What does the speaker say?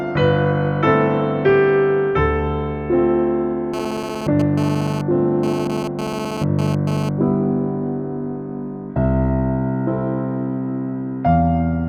(no speech)